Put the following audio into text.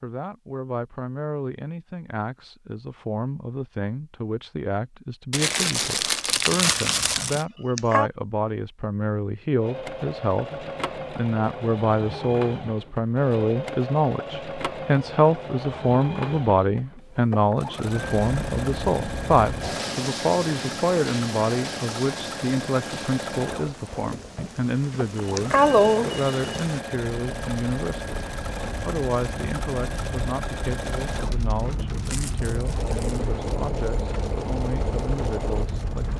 For that whereby primarily anything acts is a form of the thing to which the act is to be attributed. For instance, that whereby a body is primarily healed is health, and that whereby the soul knows primarily is knowledge. Hence health is a form of the body, and knowledge is a form of the soul. 5. Of the qualities required in the body of which the intellectual principle is the form, and individually, but rather immaterially and universally. Otherwise, the intellect would not be capable of the knowledge of immaterial and universal objects, but only of individuals, like